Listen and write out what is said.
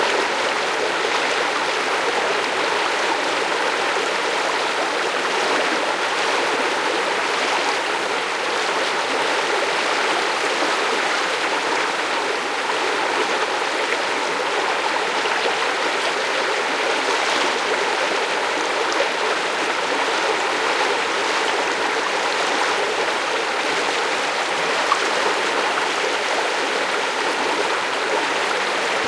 (no speech)